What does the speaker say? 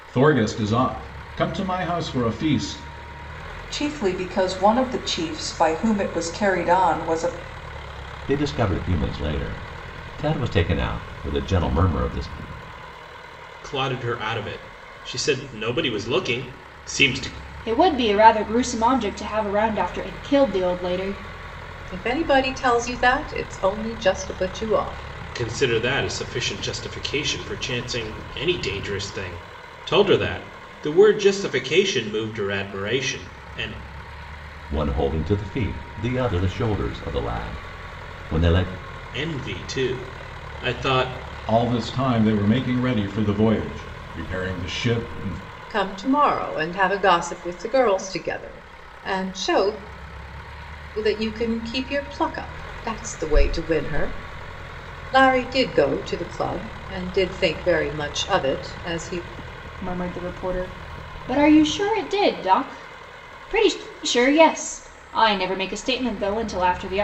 Thorgest is off. Come to my house for a feast. Chiefly because one of the chiefs by whom it was carried on was a... They discovered a few minutes later. Ted was taken out with a gentle murmur of dismay. Clotted her out of it. She said nobody was looking. Seemed to... It would be a rather gruesome object to have around after it had killed the old lady. If anybody tells you that, it's only just to put you off. Consider that a sufficient justification for chancing any dangerous thing. Told her that. The word justification moved her admiration, and... One holding to the feet, the other the shoulders of the lad. When they let... Envy, too. I thought... All this time they were making ready for the voyage, preparing the ship and... Come tomorrow and have a gossip with the girls together, and show that you can keep your pluck up. That's the way to win her. Larry did go to the club, and did think very much of it, as he... murmured the reporter. But are you sure it did, Doc? Pretty sure, yes. I never make a statement, though, until after the